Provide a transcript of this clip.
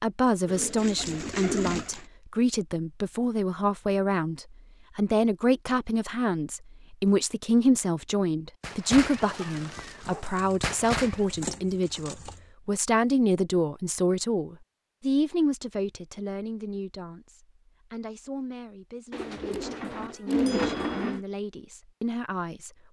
A buzz of astonishment and delight greeted them before they were halfway around, and then a great clapping of hands, in which the king himself joined. The Duke of Buckingham, a proud, self-important individual, was standing near the door and saw it all. The evening was devoted to learning the new dance, and I saw Mary busily engaged in imparting information among the ladies. In her eyes